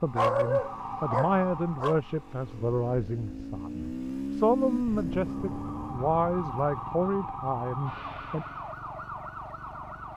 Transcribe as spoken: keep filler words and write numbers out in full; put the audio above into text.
sublime, admired and worshipped as the rising sun. Solemn, majestic, wise like hoary time, and